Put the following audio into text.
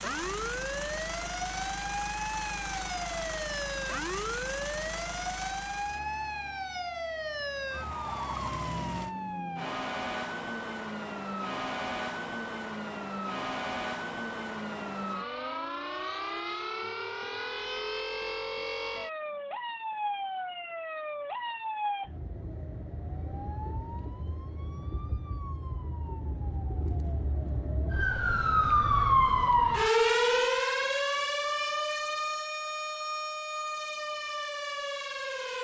(no speech)